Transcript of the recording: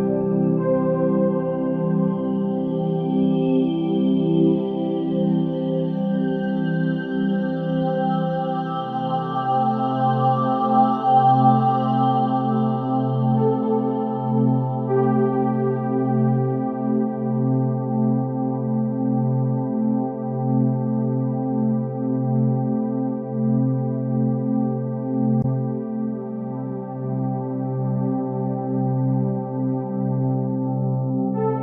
(no speech)